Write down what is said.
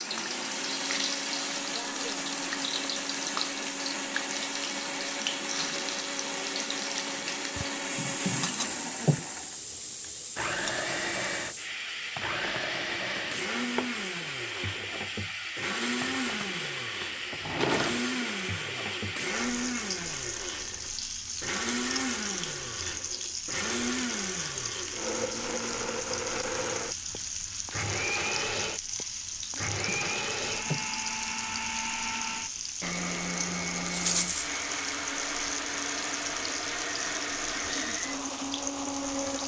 (no speech)